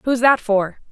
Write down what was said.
Who's that for?